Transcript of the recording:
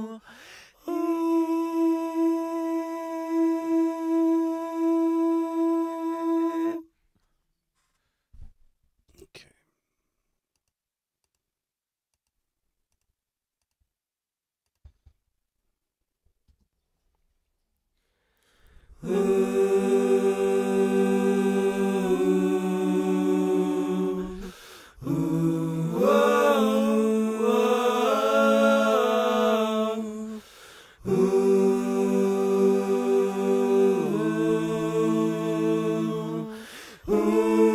(no speech)